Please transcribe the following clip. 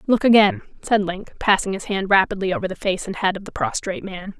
"Look again," said Link, passing his hand rapidly over the face and head of the prostrate man.